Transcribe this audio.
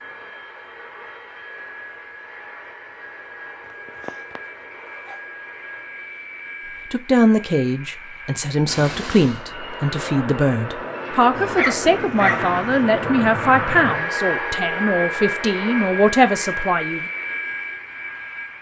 took down the cage, and set himself to clean it and to feed the bird. "Parker, for the sake of my father, let me have £5, or 10, or 15, or whatever supply you..."